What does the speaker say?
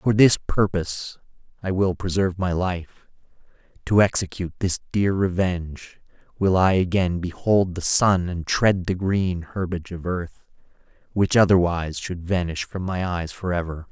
For this purpose I will preserve my life. To execute this dear revenge will I again behold the sun and tread the green herbage of earth, which otherwise should vanish from my eyes forever.